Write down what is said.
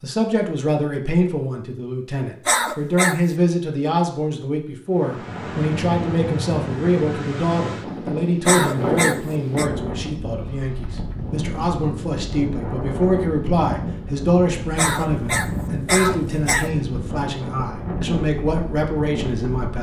The subject was rather a painful one to the lieutenant, for during his visit to the Osbornes the week before, when he tried to make himself agreeable to the daughter, the lady told him in very plain words what she thought of Yankees. Mr. Osborne flushed deeply, but before he could reply, his daughter sprang in front of him and faced Lieutenant Haynes with flashing eye. I shall make what reparation is in my power.